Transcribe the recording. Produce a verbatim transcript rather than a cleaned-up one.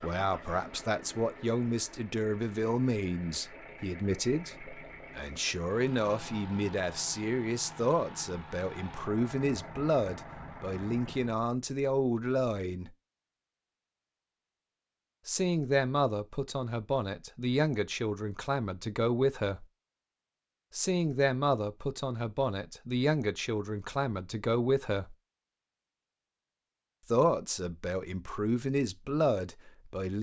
Well, perhaps that's what young Mister d'Urberville means, he admitted. And sure enough, he mid have serious thoughts about improving his blood by linking on to the old line. Seeing their mother put on her bonnet, the younger children clamoured to go with her. Seeing their mother put on her bonnet, the younger children clamoured to go with her. Thoughts about improving his blood by